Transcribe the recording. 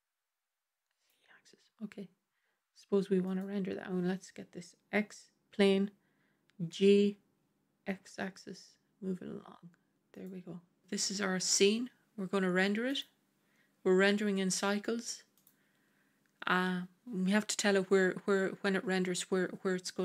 axis. Okay, suppose we want to render that. And let's get this X plane, G, X axis, move it along. There we go. This is our scene. We're going to render it. We're rendering in cycles. We have to tell it when it renders where it's going